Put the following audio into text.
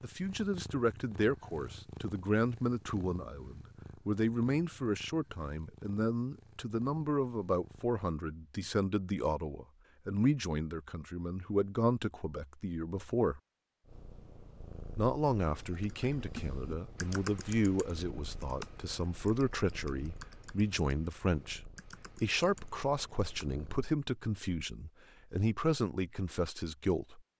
The fugitives directed their course to the Grand Manitoulin Island, where they remained for a short time, and then, to the number of about 400, descended the Ottawa, and rejoined their countrymen who had gone to Quebec the year before. Not long after, he came to Canada, and with a view, as it was thought, to some further treachery, rejoined the French. A sharp cross-questioning put him to confusion, and he presently confessed his guilt.